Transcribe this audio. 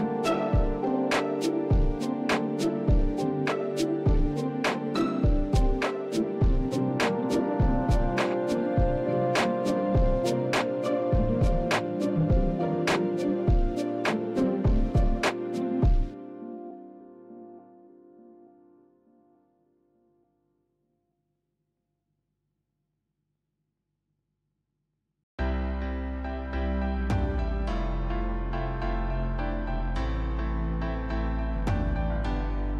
(no speech)